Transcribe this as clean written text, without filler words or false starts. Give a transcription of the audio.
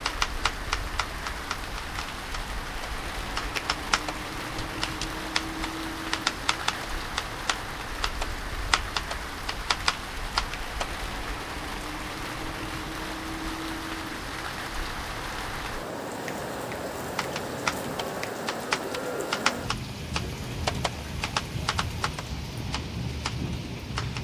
(no speech)